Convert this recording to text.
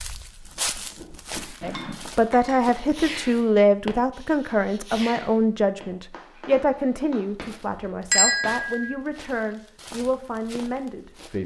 but that I have hitherto lived without the concurrence of my own judgment. Yet I continue to flatter myself that when you return, you will find me mended.